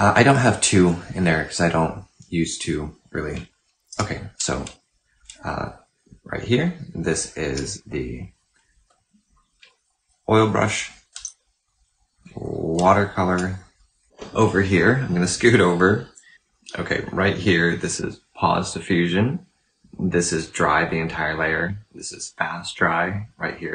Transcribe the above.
I don't have 2 in there because I don't use 2 really. Okay, so right here, this is the oil brush, watercolor. Over here, I'm going to scoot over. Okay, right here, this is pause diffusion. This is dry the entire layer. This is fast dry right here.